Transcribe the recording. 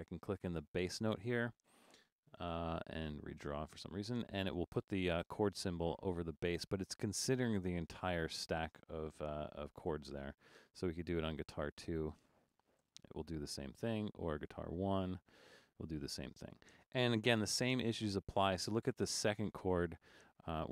I can click in the bass note here and redraw for some reason, and it will put the chord symbol over the bass, but it's considering the entire stack of chords there. So we could do it on guitar 2. It will do the same thing, or guitar 1 will do the same thing. And again, the same issues apply. So look at the second chord.